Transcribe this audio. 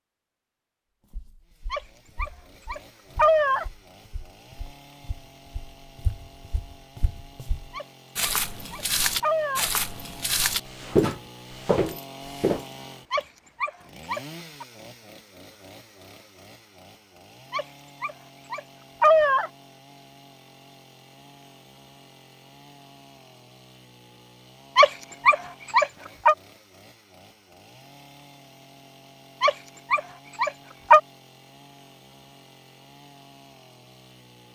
(no speech)